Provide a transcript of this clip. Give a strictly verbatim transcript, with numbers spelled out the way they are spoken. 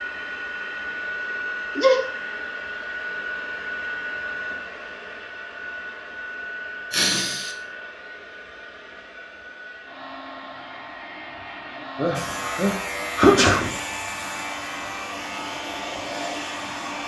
(no speech)